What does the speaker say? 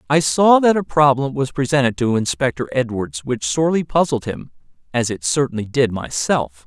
I saw that a problem was presented to Inspector Edwards which sorely puzzled him, as it certainly did myself.